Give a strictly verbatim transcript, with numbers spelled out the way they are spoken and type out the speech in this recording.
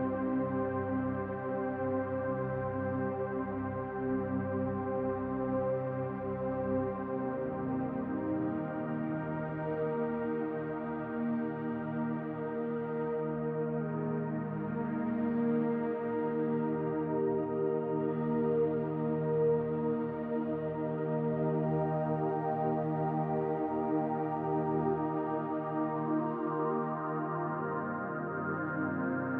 (no speech)